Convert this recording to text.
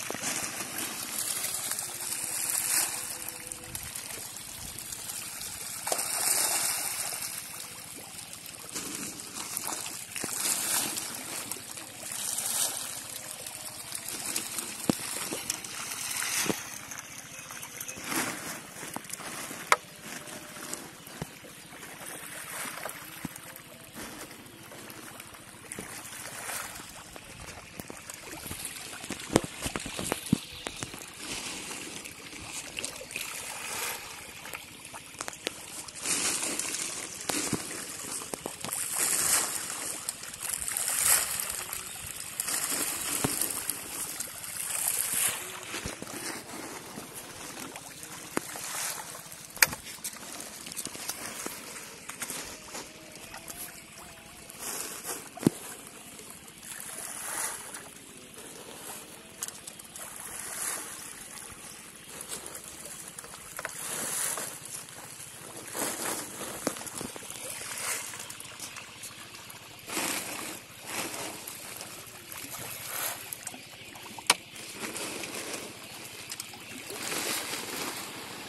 (no speech)